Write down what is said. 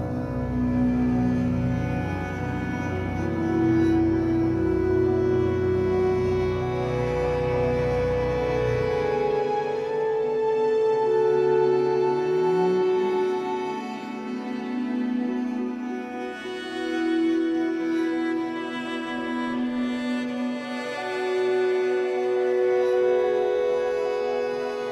(no speech)